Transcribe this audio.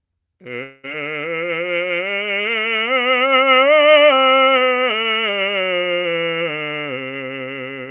(no speech)